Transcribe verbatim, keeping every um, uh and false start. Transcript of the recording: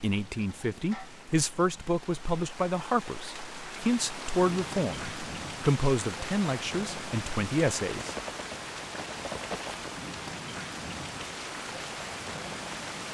In eighteen fifty, his first book was published by the Harpers, Hints Toward Reform, composed of ten lectures and twenty essays.